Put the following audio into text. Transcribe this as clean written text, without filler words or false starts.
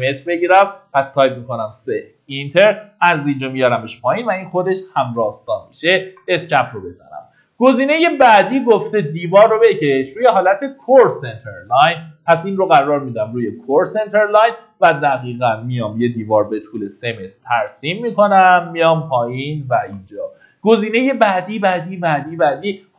متر بگیرم، پس تایپ میکنم 3 اینتر، از اینجا میارمش پایین و این خودش همراستا میشه. اسکپ رو بزنم. گزینه بعدی گفته دیوار رو بکش روی حالت کور سنتر لاین، پس این رو قرار میدم روی کور سنتر لاین و دقیقاً میام یه دیوار به طول 3 متر ترسیم میکنم، میام پایین و اینجا. گزینه بعدی